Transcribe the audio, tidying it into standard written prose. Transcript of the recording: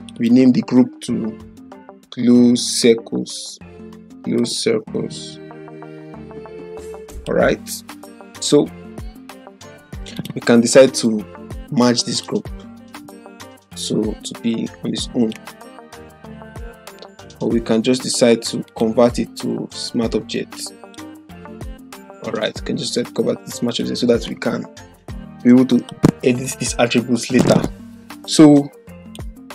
rename the group to Close Circles. Alright, so we can decide to merge this group to be on its own, or we can just decide to convert it to smart objects. Alright, we can just convert it to smart objects so that we can be able to edit these attributes later. So